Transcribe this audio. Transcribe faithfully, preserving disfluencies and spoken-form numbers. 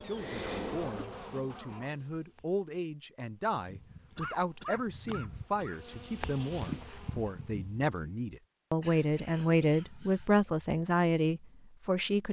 Children are born, grow to manhood, old age, and die without ever seeing fire to keep them warm, for they never need it. Waited and waited with breathless anxiety, for she could